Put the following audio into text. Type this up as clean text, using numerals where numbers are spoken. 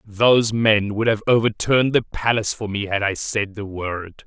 Those men would have overturned the palace for me had I said the word.